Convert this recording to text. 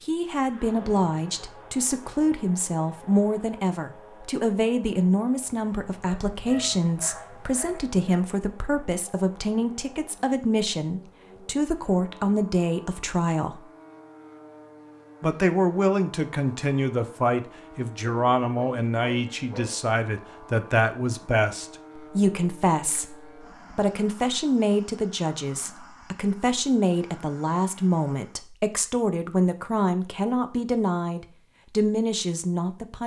He had been obliged to seclude himself more than ever, to evade the enormous number of applications presented to him for the purpose of obtaining tickets of admission to the court on the day of trial. But they were willing to continue the fight if Geronimo and Naiche decided that that was best. You confess, but a confession made to the judges, a confession made at the last moment, extorted when the crime cannot be denied, diminishes not the punishment.